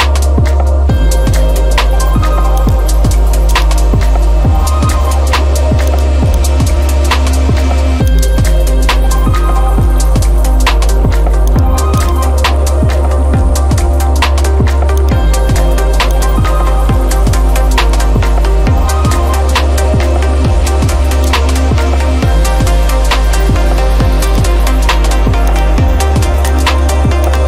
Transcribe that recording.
(no speech)